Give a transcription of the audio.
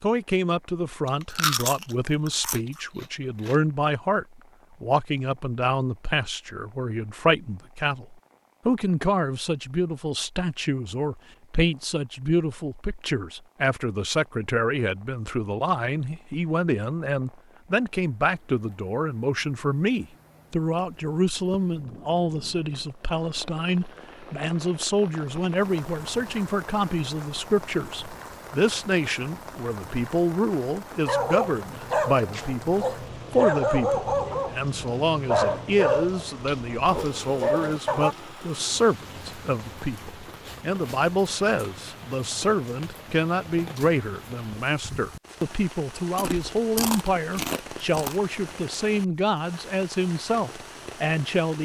So he came up to the front and brought with him a speech which he had learned by heart, walking up and down the pasture where he had frightened the cattle. "Who can carve such beautiful statues or paint such beautiful pictures?" After the secretary had been through the line, he went in and then came back to the door and motioned for me. Throughout Jerusalem and all the cities of Palestine, bands of soldiers went everywhere searching for copies of the Scriptures. This nation, where the people rule, is governed by the people, for the people. And so long as it is, then the office holder is but the servant of the people. And the Bible says, the servant cannot be greater than the master. The people throughout his whole empire shall worship the same gods as himself, and shall